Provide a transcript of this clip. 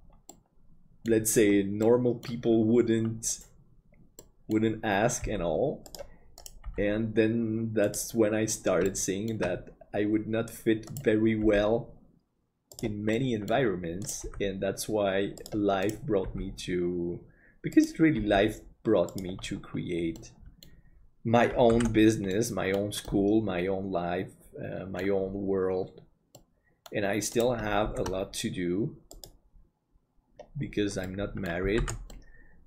let's say, normal people wouldn't ask and all. And then that's when I started seeing that I would not fit very well in many environments, and that's why life brought me to, because really life brought me to create my own business, my own school, my own life, my own world. And I still have a lot to do because I'm not married.